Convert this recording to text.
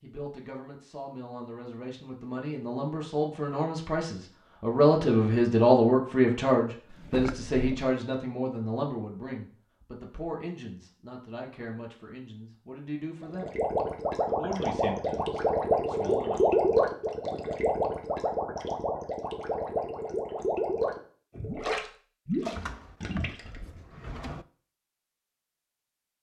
He built a government sawmill on the reservation with the money, and the lumber sold for enormous prices. A relative of his did all the work free of charge. That is to say, he charged nothing more than the lumber would bring. But the poor Injuns, not that I care much for Injuns, what did he do for them? Only symptoms.